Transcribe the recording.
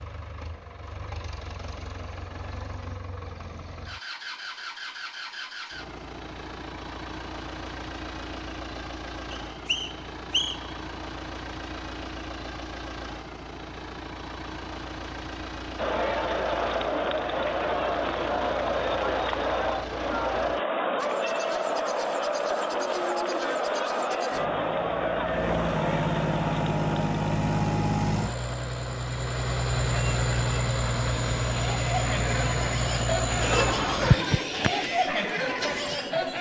(no speech)